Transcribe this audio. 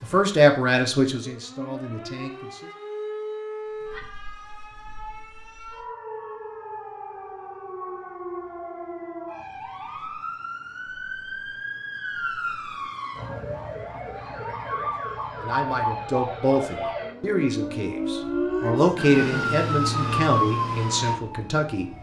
The first apparatus which was installed in the tank and I might have doped both of them. A series of caves are located in Edmonson County in central Kentucky.